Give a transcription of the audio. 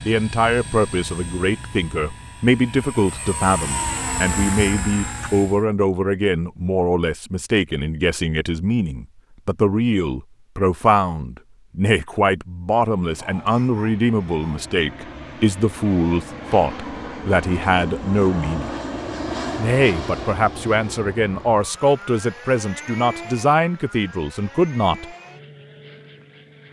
The entire purpose of a great thinker may be difficult to fathom, and we may be over and over again more or less mistaken in guessing at his meaning. But the real, profound, nay, quite bottomless and unredeemable mistake is the fool's thought that he had no meaning. Nay, but perhaps you answer again, our sculptors at present do not design cathedrals and could not.